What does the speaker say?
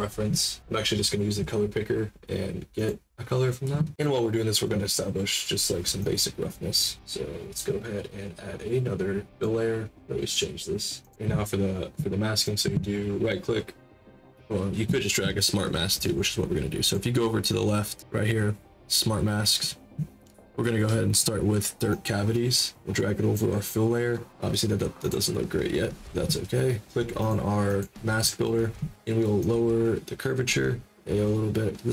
reference. I'm actually just going to use the color picker and get a color from that. And while we're doing this, we're going to establish just like some basic roughness. So let's go ahead and add another fill layer. Always change this. And now for the masking, so you do right click. Well, you could just drag a smart mask too, which is what we're going to do. So if you go over to the left right here, smart masks, we're going to go ahead and start with dirt cavities. We'll drag it over our fill layer. Obviously that doesn't look great yet. That's okay. Click on our mask filler and we'll lower the curvature a little bit.